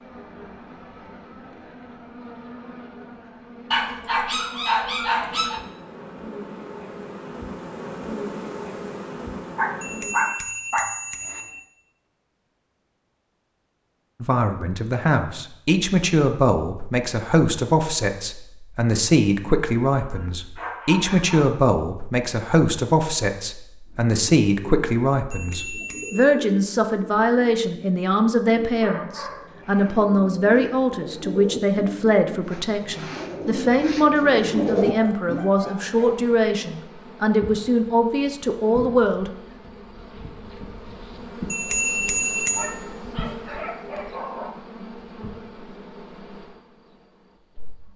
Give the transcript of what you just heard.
Environment of the house. Each mature bulb makes a host of offsets, and the seed quickly ripens. Each mature bulb makes a host of offsets, and the seed quickly ripens. Virgins suffered violation in the arms of their parents, and upon those very altars to which they had fled for protection. The feigned moderation of the emperor was of short duration, and it was soon obvious to all the world